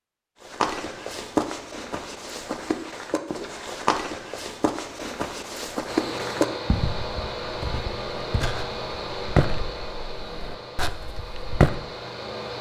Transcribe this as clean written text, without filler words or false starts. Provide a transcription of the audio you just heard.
(no speech)